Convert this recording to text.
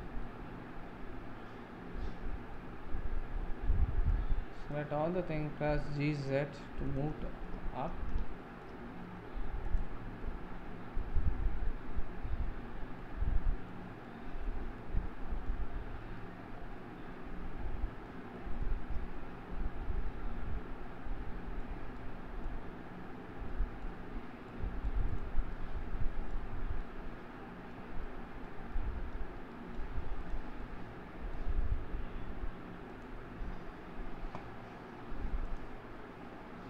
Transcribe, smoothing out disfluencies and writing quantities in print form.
Select all the things, press GZ to move up.